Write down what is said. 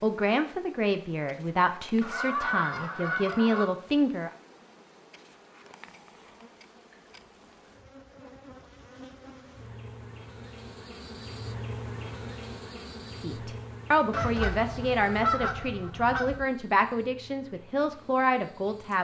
Well, Grandfather Graybeard, without tooths or tongue, if you'll give me a little finger. Before you investigate our method of treating drug, liquor, and tobacco addictions with Hill's Chloride of Gold tablets.